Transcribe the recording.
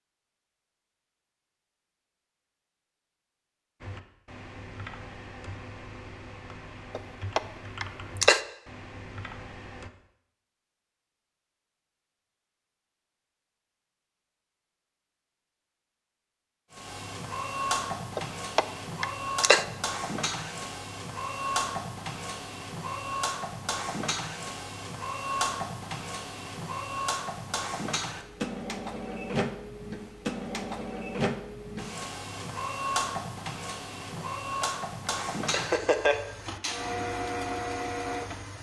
(no speech)